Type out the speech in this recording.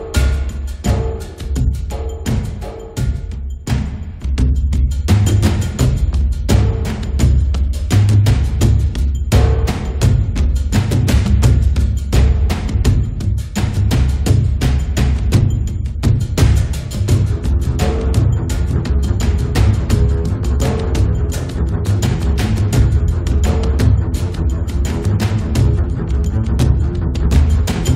(no speech)